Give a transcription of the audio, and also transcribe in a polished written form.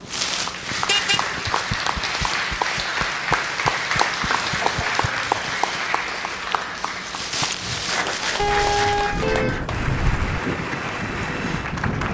(no speech)